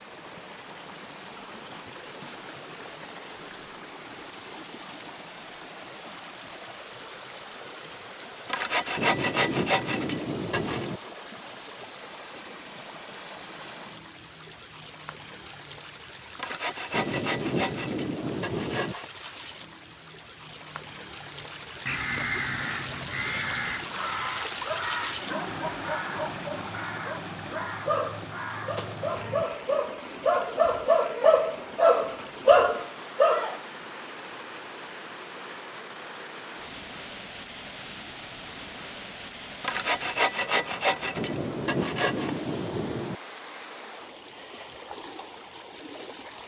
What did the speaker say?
(no speech)